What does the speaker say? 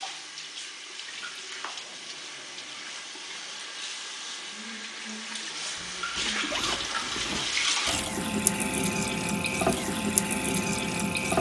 (no speech)